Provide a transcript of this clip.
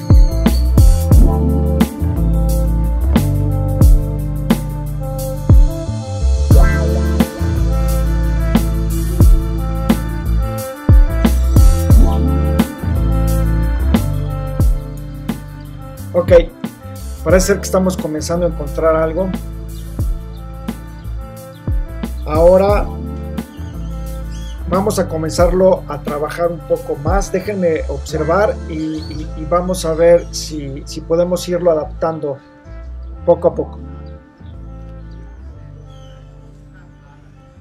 Ok, parece ser que estamos comenzando a encontrar algo. Ahora vamos a comenzarlo a trabajar un poco más. Déjenme observar y vamos a ver si podemos irlo adaptando poco a poco.